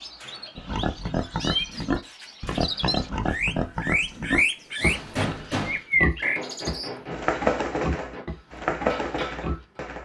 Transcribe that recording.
(no speech)